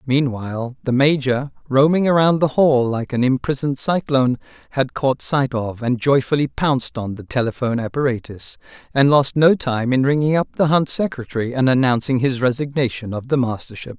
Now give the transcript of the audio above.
Meanwhile, the Major, roaming around the hall like an imprisoned cyclone, had caught sight of and joyfully pounced on the telephone apparatus, and lost no time in ringing up the Hunt secretary and announcing his resignation of the mastership.